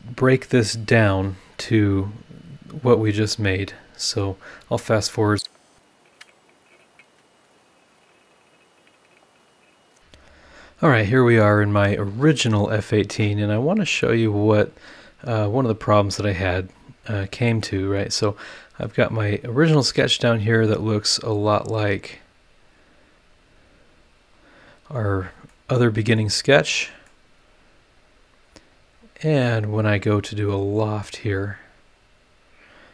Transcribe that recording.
break this down to what we just made. So I'll fast forward. Alright, here we are in my original F18, and I want to show you what one of the problems that I had came to, right? So I've got my original sketch down here that looks a lot like our other beginning sketch, and when I go to do a loft here,